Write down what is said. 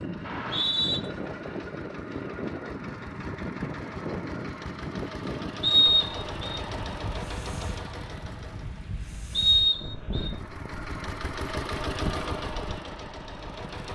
(no speech)